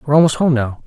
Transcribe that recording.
We're almost home now.